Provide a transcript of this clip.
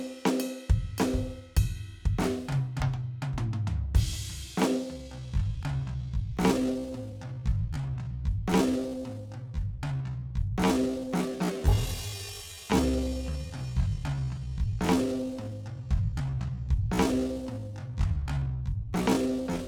(no speech)